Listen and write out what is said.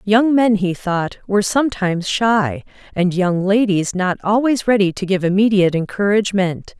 Young men, he thought, were sometimes shy, and young ladies not always ready to give immediate encouragement.